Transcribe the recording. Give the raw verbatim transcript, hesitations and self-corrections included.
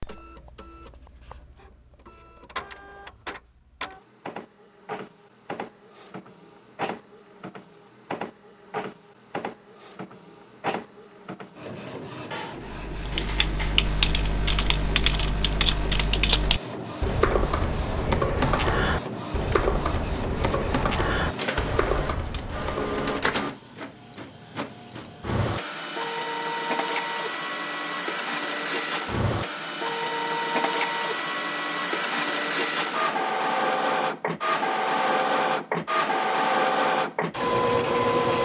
(no speech)